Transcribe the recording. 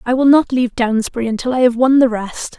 I will not leave Downsbury until I have won the rest.